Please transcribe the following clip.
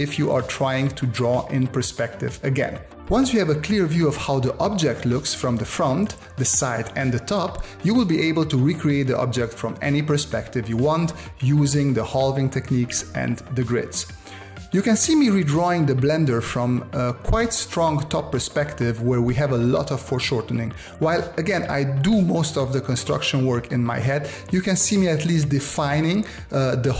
if you are trying to draw in perspective again. Once you have a clear view of how the object looks from the front, the side and the top, you will be able to recreate the object from any perspective you want using the halving techniques and the grids. You can see me redrawing the Blender from a quite strong top perspective where we have a lot of foreshortening. While again I do most of the construction work in my head, you can see me at least defining the